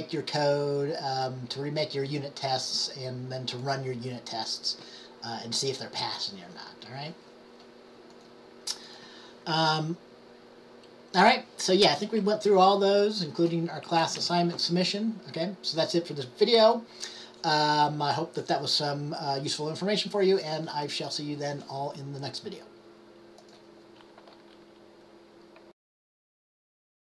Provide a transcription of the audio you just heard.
your code, to remake your unit tests, and then to run your unit tests and see if they're passing or not. All right, so yeah, I think we went through all those, including our class assignment submission. Okay, so that's it for this video. I hope that was some useful information for you, and I shall see you then all in the next video.